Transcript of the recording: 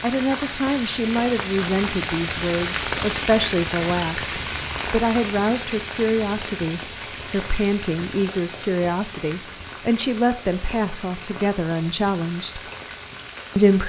At another time she might have resented these words, especially the last, but I had roused her curiosity, her panting, eager curiosity, and she let them pass altogether unchallenged.